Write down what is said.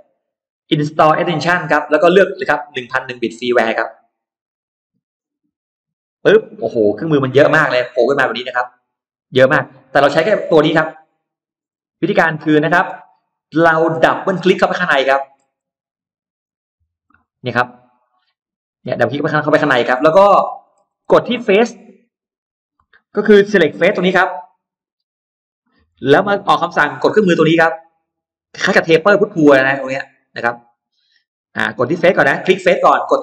install extension ครับแล้วก็เลือกเลยครับ 1,001 บิต freeware ครับปึ๊บโอ้โหเครื่องมือมันเยอะมากเลยโผล่ขึ้นมาแบบนี้นะครับเยอะมากแต่เราใช้แค่ตัวนี้ครับวิธีการคือนะครับเราดับเบิลคลิกเข้าไปข้างในครับนี่ครับเนี่ยดับคลิกเข้าไปข้างในครับแล้วก็กดที่ face ก็คือ select face ตรงนี้ครับแล้วมาออกคำสั่งกดเครื่องมือตัวนี้ครับคล้ายกับเทเปอร์พุททัวร์นะตรงนี้นะครับกดที่ face ก่อนนะคลิก face ก่อนกด